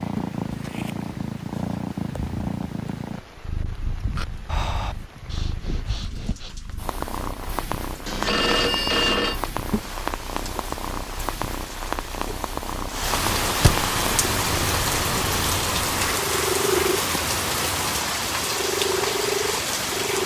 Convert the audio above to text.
(no speech)